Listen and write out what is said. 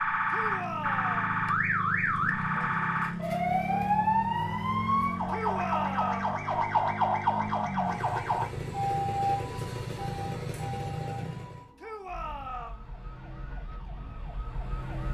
(no speech)